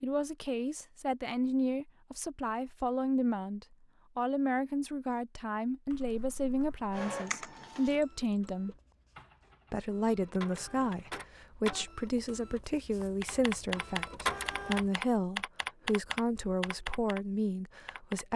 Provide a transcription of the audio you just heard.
It was a case, said the engineer, of supply following demand. All Americans required time and labor-saving appliances, and they obtained them. Better lighted than the sky, which produces a particularly sinister effect, and the hill, whose contour was poor and mean, was